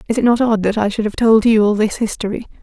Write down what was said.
Is it not odd that I should have told you all this history?